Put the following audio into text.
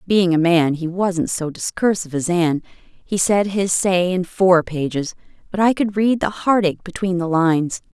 Being a man, he wasn't so discursive as Anne. He said his say in 4 pages, but I could read the heartache between the lines.